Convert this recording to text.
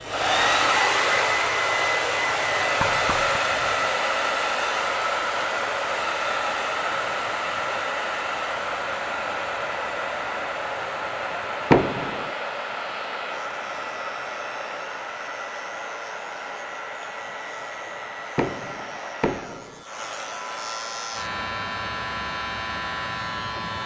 (no speech)